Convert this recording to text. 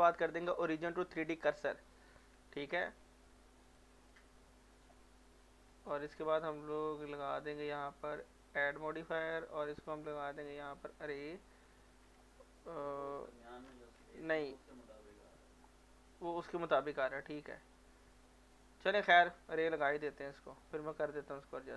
बात कर देंगे ओरिजिन टू 3D कर्सर, ठीक है। और इसके बाद हम लोग लगा देंगे यहाँ पर ऐड मॉडिफायर, और इसको हम लगा देंगे यहाँ पर, अरे नहीं वो उसके मुताबिक आ रहा है, ठीक है। चले खैर अरे लगा ही देते हैं इसको, फिर मैं कर देता हूँ उसको।